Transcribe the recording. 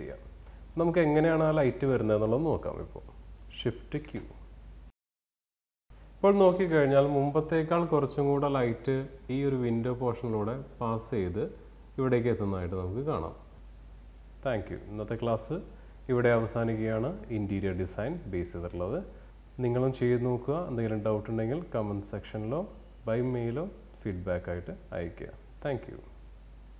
ചെയ്യാം. നമുക്ക് എങ്ങനെയാണ് ആ ലൈറ്റ് വരുന്നത് എന്നുള്ളത് നോക്കാം. ഇപ്പോൾ ഷിഫ്റ്റ് Q. ഇപ്പോൾ നോക്കിക്കഴിഞ്ഞാൽ മുമ്പത്തേക്കാൾ കുറച്ചും കൂടെ ലൈറ്റ് ഈ ഒരു വിൻഡോ പോർഷനിലൂടെ പാസ് ചെയ്ത് ഇവിടേക്ക് എത്തുന്നതായിട്ട് നമുക്ക് കാണാം. Thank you. ഇന്നത്തെ ക്ലാസ് ഇവിടെ അവസാനിക്കുകയാണ്. ഇൻറ്റീരിയർ ഡിസൈൻ ബേസ് ചെയ്തിട്ടുള്ളത്. നിങ്ങളും ചെയ്ത് നോക്കുക. എന്തെങ്കിലും ഡൗട്ട് ഉണ്ടെങ്കിൽ കമൻറ്റ് സെക്ഷനിലോ ബൈ മെയിലോ ഫീഡ്ബാക്ക് ആയിട്ട് അയയ്ക്കുക. Thank you.